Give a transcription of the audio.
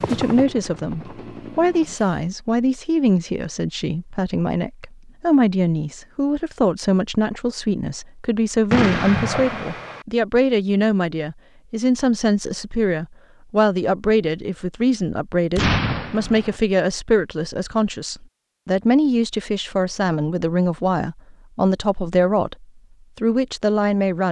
He took notice of them. "Why these sighs? Why these heavings here?" said she, patting my neck. "Oh, my dear niece, who would have thought so much natural sweetness could be so very unpersuadable? The upbraider, you know, my dear, is in some sense a superior, while the upbraided, if with reason upbraided, must make a figure as spiritless as conscious. That many used to fish for a salmon with a ring of wire on the top of their rod, through which the line may run